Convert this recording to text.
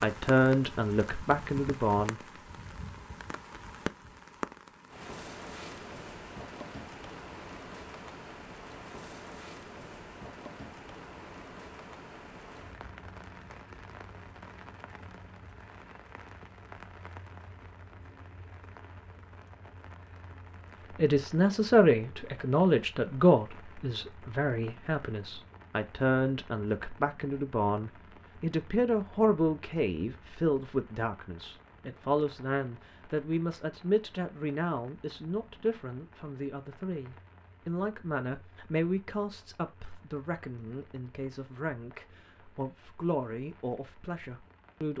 I turned and looked back into the barn. It is necessary to acknowledge that God is very happiness. I turned and looked back into the barn. It appeared a horrible cave filled with darkness. It follows then that we must admit that renown is not different from the other three. In like manner may we cast up the reckoning in case of rank, of glory, or of pleasure. Through